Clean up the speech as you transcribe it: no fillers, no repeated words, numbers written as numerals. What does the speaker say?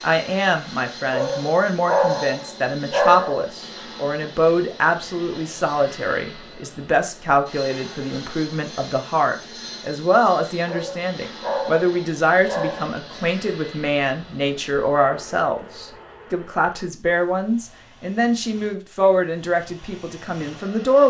I am, my friend, more and more convinced that a metropolis, or an abode absolutely solitary, is the best calculated for the improvement of the heart, as well as the understanding, whether we desire to become acquainted with man, nature, or ourselves." Jacob clapped his bare ones, and then she moved forward and directed people to come in from the doorway.